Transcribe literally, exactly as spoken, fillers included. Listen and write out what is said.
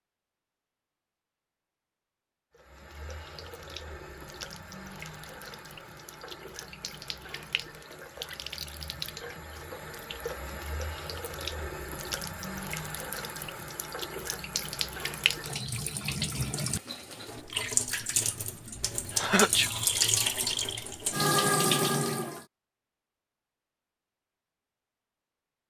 (no speech)